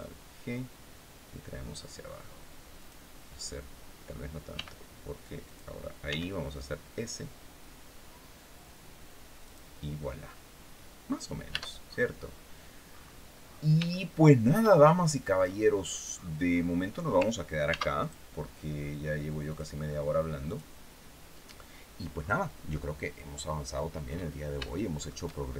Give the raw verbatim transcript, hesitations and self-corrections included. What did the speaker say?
G y traemos hacia abajo. Hacer, tal vez no tanto, porque ahora ahí vamos a hacer S y voilà, más o menos, ¿cierto? Y pues nada, damas y caballeros, de momento nos vamos a quedar acá porque ya llevo yo casi media hora hablando. Y pues nada, yo creo que hemos avanzado también el día de hoy, hemos hecho progreso.